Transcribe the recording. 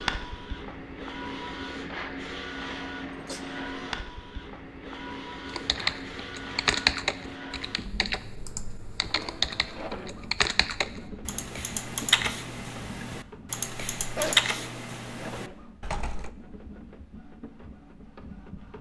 (no speech)